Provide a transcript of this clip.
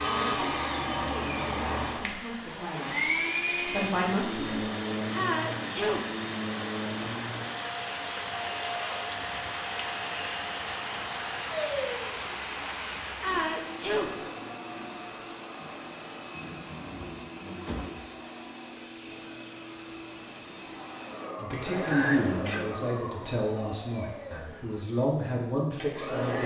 But why must we go? 2. A particular wound I was able to tell last night, who has long had one fixed idea.